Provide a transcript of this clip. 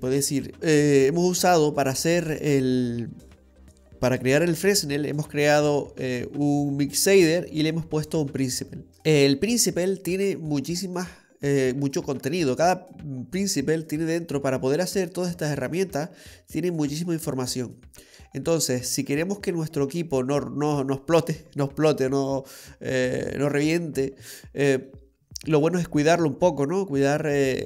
puede decir, hemos usado para crear el Fresnel, hemos creado un Mix Shader y le hemos puesto un Principle. El Principle tiene mucho contenido. Cada Principle tiene dentro, para poder hacer todas estas herramientas, tiene muchísima información. Entonces, si queremos que nuestro equipo no explote, no reviente, lo bueno es cuidarlo un poco, ¿no? Cuidar